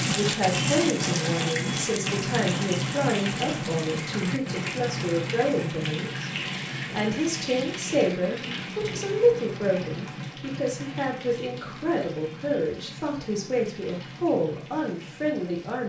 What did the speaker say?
which has hundreds of warnings since the time he was flying up on it to hit a cluster of dragon birds, and his chain saber, which was a little broken because he had with incredible courage fought his way through a whole unfriendly army